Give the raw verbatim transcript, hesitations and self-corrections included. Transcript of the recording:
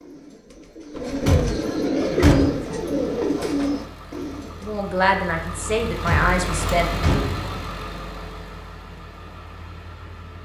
More glad than I can say that my eyes were spared.